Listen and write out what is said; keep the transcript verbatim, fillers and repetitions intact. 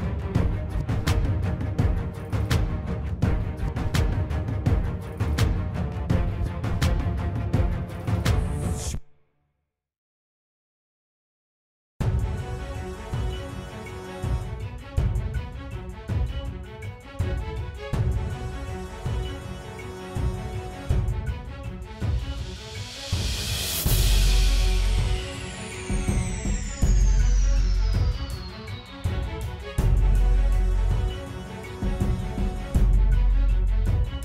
(no speech)